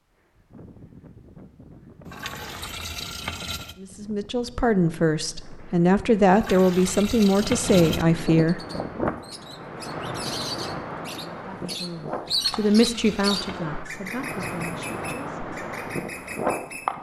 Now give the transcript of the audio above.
Mrs. Mitchell's pardon first, and after that there will be something more to say, I fear. To the mischief out of that. So that was when she